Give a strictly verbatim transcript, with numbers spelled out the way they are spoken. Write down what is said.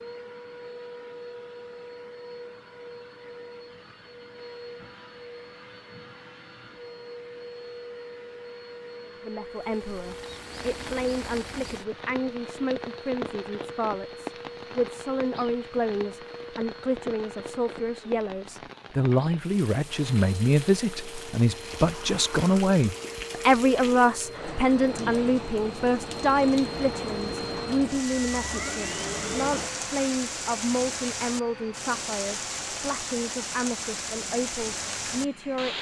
The Metal Emperor. It flamed and flickered with angry, smoky crimsons and scarlets, with sullen orange glowings and glitterings of sulphurous yellows. The lively wretch has made me a visit, and is but just gone away. Every arras, pendant and looping burst diamond glitterings, ruby luminescences, lance flames of molten emerald and sapphires, flashings of amethyst and opals, meteoric